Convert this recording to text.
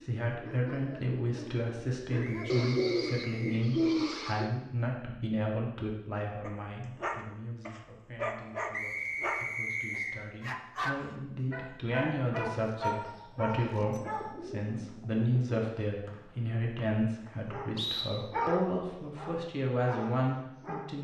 She had apparently wished to assist in June settling in, had not been able to apply her mind to the music or painting she was supposed to study, nor indeed to any other subject whatever, since the news of their inheritance had reached her. All of her first year was one continuous